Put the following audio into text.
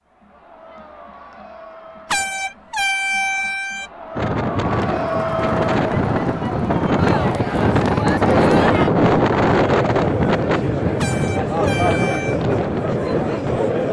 (no speech)